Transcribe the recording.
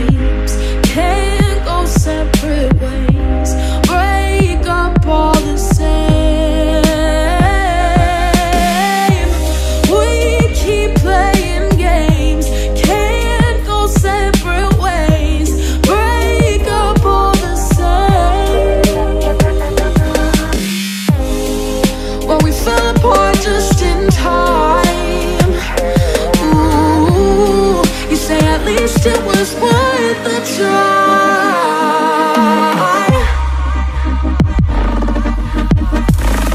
dreams. Can't go separate ways, break up all the same. We keep playing games, can't go separate ways, break up all the same. Well, we fell apart just in time. Ooh, you say at least it was worth a try.